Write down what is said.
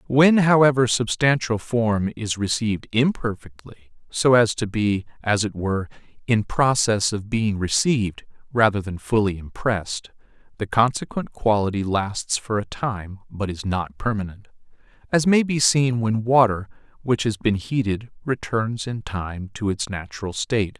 When, however, substantial form is received imperfectly, so as to be, as it were, in process of being received rather than fully impressed, the consequent quality lasts for a time but is not permanent, as may be seen when water, which has been heated, returns in time to its natural state,